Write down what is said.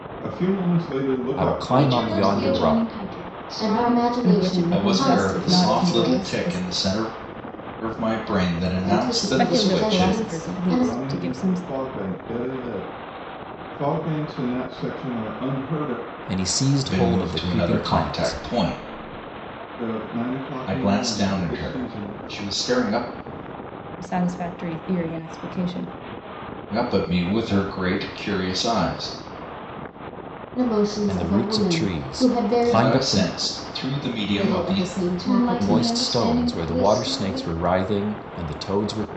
A few moments later, look I will climb up yonder rock. I whisper the soft little tick in the center of my brain that announced that the switch to give some fog banks in that section are unheard of. And he seized hold of the creeping contact point. I glanced down at her. She was staring up. Satisfactory theory and explication. Up at me with her great, curious eyes. And the roots of trees climbed up sensed through the medium of the moist stones where the water snakes were writhing and the toads were